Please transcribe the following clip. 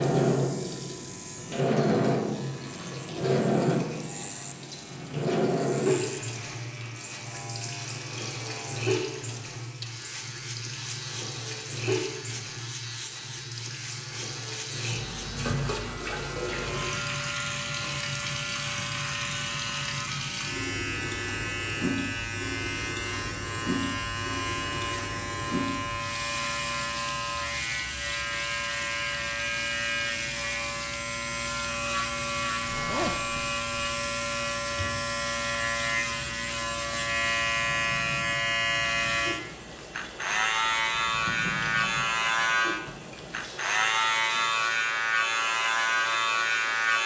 (no speech)